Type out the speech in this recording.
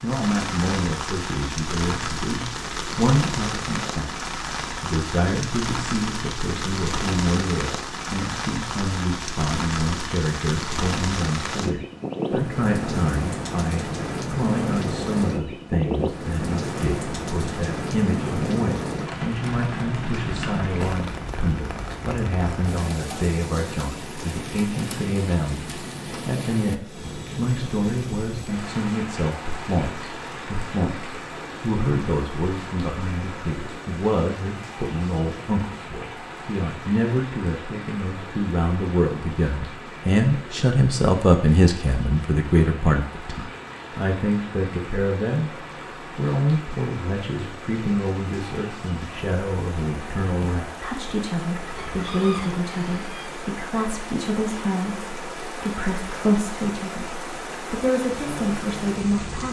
all matrimonial associations are introduced. 1 consent. Desire to deceive the person with whom one lives, and keep some weak spot in one's character or in one's career. Contrive time by calling on some of the things that indicate or that image of voice, and you might try to push aside a large thunder. What had happened on the day of our jaunt to the ancient city of Elm had been it. My story was concerning itself to Florence, who heard those words from behind the trees. It was, as put in old uncle's word. He ought never to have taken those 2 round the world together, and shut himself up in his cabin for the greater part of the time. I think that the pair of them were only poor wretches creeping over this earth in the shadow of the eternal light. Touched each other, they gazed at each other, they clasped each other's hands, they pressed close to each other. But there was a distance which they did not pass.